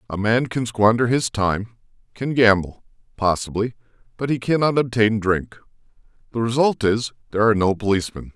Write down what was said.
A man can squander his time, can gamble, possibly, but he cannot obtain drink. The result is there are no policemen.